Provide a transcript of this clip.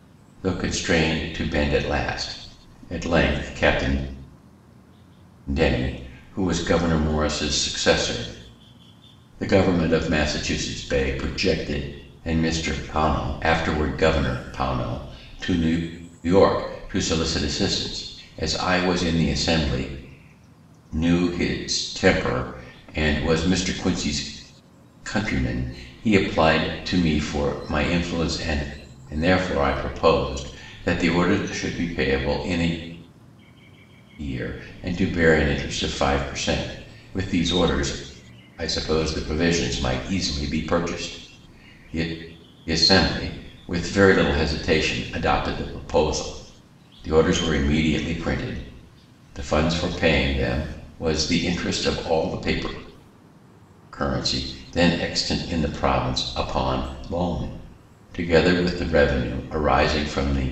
Hook had strained to bend at last. At length, Captain Denny, who was Governor Morris's successor, the government of Massachusetts Bay projected, and Mr. Pownall, afterward Governor Pownall, to New York to solicit assistance. As I was in the Assembly, knew his temper, and was Mr. Quincy's countryman, he applied to me for my influence, and therefore I proposed that the order should be payable in a year, and to bear an interest of 5%. With these orders, I suppose the provisions might easily be purchased. The Assembly, with very little hesitation, adopted the proposal. The orders were immediately printed. The funds for paying them was the interest of all the paper currency then extant in the province upon loan, together with the revenue arising from the